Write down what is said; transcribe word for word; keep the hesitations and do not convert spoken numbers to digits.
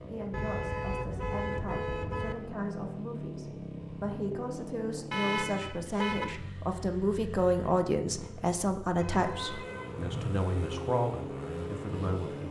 He enjoys as does every type certain kinds of movies, but he constitutes no such percentage of the movie-going audience as some other types. Just knowing Miss Crawlin, for the moment.